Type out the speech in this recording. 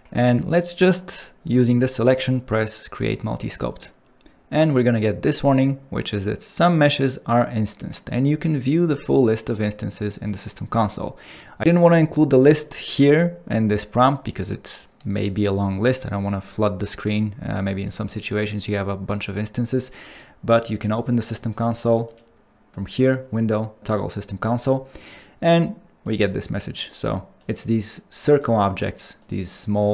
And let's just, using the selection, press create multi-scoped. And we're going to get this warning, which is that some meshes are instanced, and you can view the full list of instances in the system console. I didn't want to include the list here in this prompt because it's maybe a long list. I don't want to flood the screen. Maybe in some situations you have a bunch of instances, but you can open the system console from here, window, toggle system console, and we get this message. So it's these circle objects, these small